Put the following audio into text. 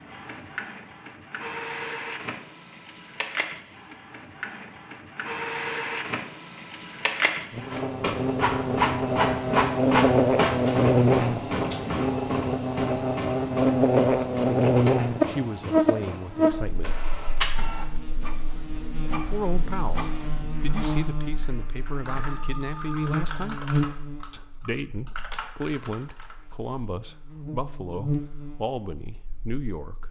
She was aflame with excitement. "We're old pals. Did you see the piece in the paper about him kidnapping me last time? Dayton, Cleveland, Columbus, Buffalo, Albany, New York,